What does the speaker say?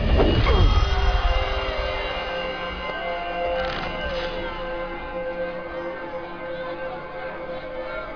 (no speech)